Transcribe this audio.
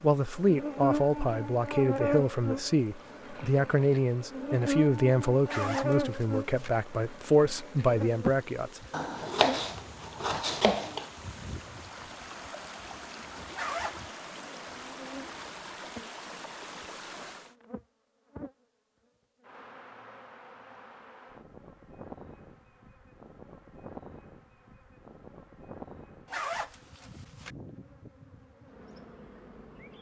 While the fleet off Olpai blockaded the hill from the sea, the Acarnanians and a few of the Amphilochians, most of whom were kept back by force by the Ambraciots,